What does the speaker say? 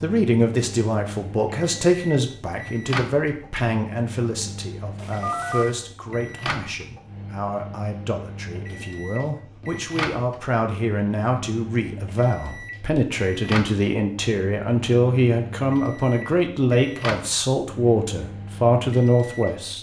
The reading of this delightful book has taken us back into the very pang and felicity of our first great passion, our idolatry, if you will, which we are proud here and now to re-avow. Penetrated into the interior until he had come upon a great lake of salt water far to the northwest.